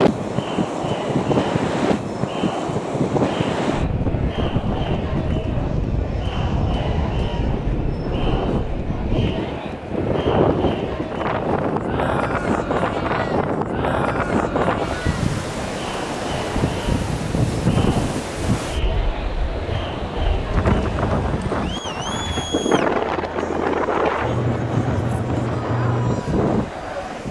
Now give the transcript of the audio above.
(no speech)